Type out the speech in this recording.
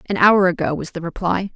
"An hour ago," was the reply.